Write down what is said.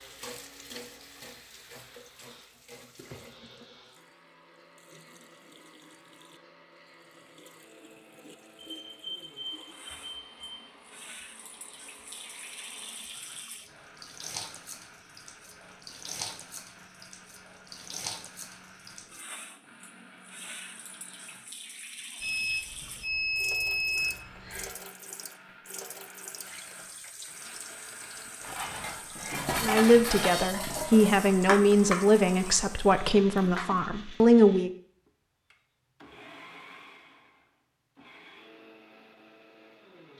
I lived together, he having no means of living except what came from the farm. A week.